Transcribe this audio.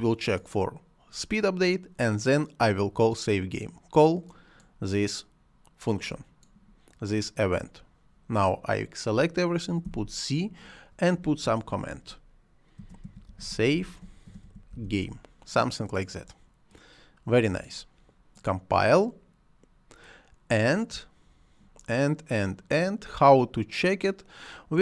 will check for speed update, and then I will call save game. Call this function, this event. Now I select everything, put C, and put some comment. Save game, something like that. Very nice. Compile, and how to check it?